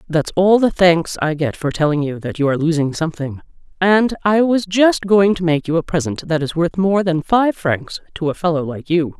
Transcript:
That's all the thanks I get for telling you that you are losing something. And I was just going to make you a present that is worth more than 5 francs to a fellow like you.